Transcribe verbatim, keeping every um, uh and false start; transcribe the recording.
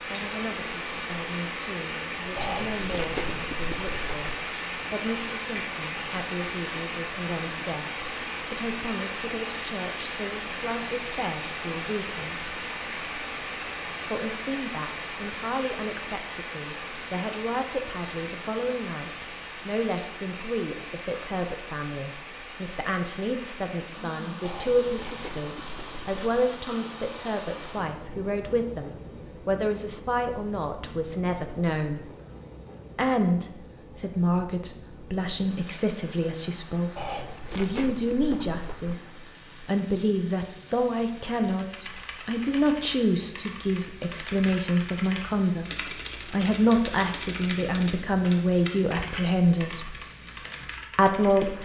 I have another piece of bad news too, which is no more than has been hoped for, but Mister Simpson, at the Ephesians, is condemned to death, but has promised to go to church, so his life is spared if he will do so. For it seemed that, entirely unexpectedly, there had arrived at Padley the following night no less than three of the Fitzherbert family, Mister Anthony, the seventh son, with two of his sisters, as well as Thomas Fitzherbert's wife, who rode with them, whether as a spy or not was never known. "And," said Margaret, blushing excessively as she spoke, "will you do me justice, and believe that though I cannot, I do not choose to give explanations of my conduct, I have not acted in the unbecoming way you apprehended?" Admiral